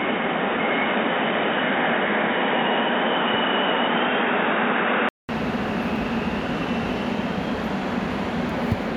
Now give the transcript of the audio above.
(no speech)